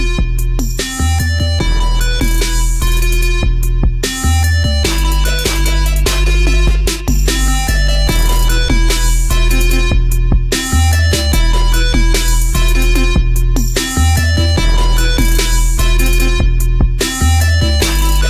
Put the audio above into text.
(no speech)